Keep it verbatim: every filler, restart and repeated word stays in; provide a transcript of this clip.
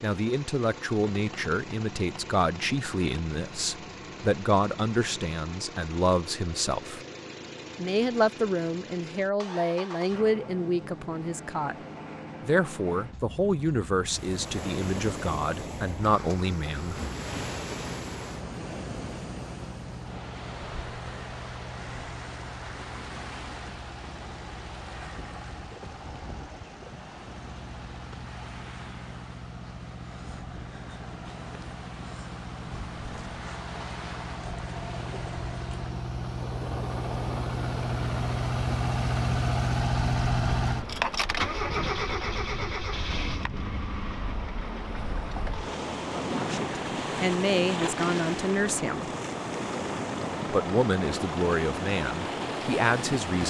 Now the intellectual nature imitates God chiefly in this, that God understands and loves himself. May had left the room, and Harold lay languid and weak upon his cot. Therefore, the whole universe is to the image of God, and not only man. And May has gone on to nurse him. But woman is the glory of man. He adds his reason